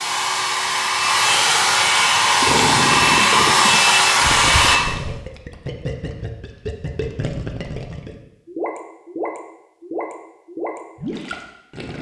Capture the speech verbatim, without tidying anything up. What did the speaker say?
(no speech)